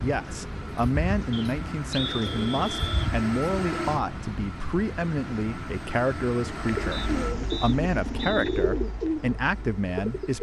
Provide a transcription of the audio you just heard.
Yes, a man in the 19th century who must and morally ought to be preeminently a characterless creature. A man of character, an active man, is